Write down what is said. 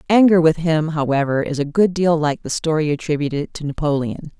Anger with him, however, is a good deal like the story attributed to Napoleon.